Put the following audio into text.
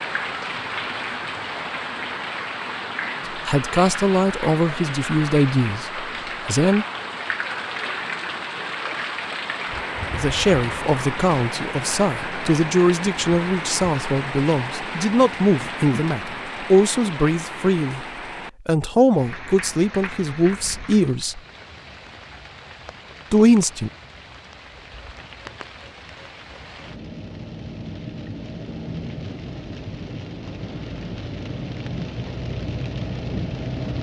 had cast a light over his diffused ideas. Then, the sheriff of the county of Surrey, to the jurisdiction of which Southwark belongs, did not move in the matter. Ursus breathed freely, and Homo could sleep on his wolf's ears. To instinct.